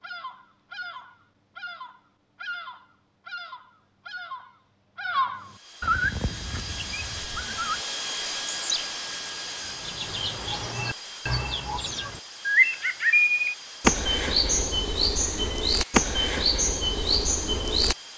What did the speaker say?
(no speech)